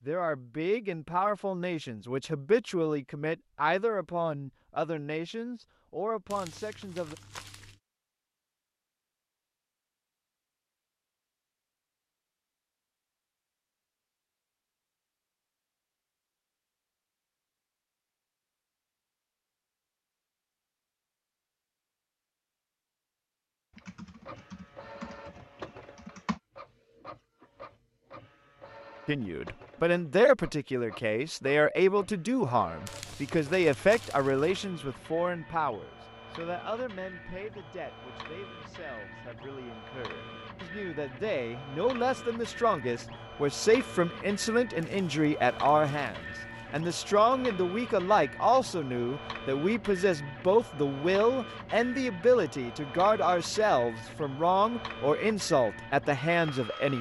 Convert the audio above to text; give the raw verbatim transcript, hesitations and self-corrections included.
There are big and powerful nations which habitually commit either upon other nations or upon sections of the continued. But in their particular case, they are able to do harm because they affect our relations with foreign powers, so that other men pay the debt which they themselves have really incurred. They knew that they, no less than the strongest, were safe from insolence and injury at our hands. And the strong and the weak alike also knew that we possess both the will and the ability to guard ourselves from wrong or insult at the hands of any